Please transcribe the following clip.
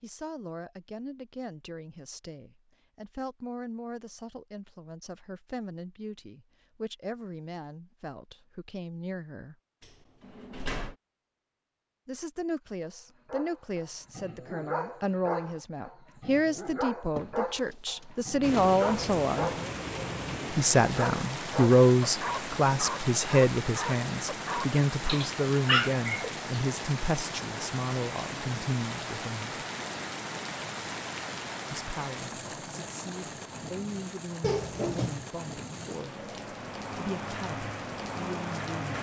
He saw Laura again and again during his stay, and felt more and more the subtle influence of her feminine beauty, which every man felt who came near her. "This is the nucleus, said the colonel, unrolling his map. "Here is the depot, the church, the city hall, and so on." He sat down. He rose, clasped his head with his hands, began to pace the room again, and his tempestuous monologue continued within him. His power succeeded only to the inevitable bump in the forehead, to the attack of feeling wounds